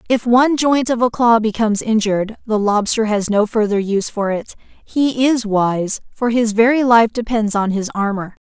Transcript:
If one joint of a claw becomes injured, the lobster has no further use for it. He is wise, for his very life depends on his armor.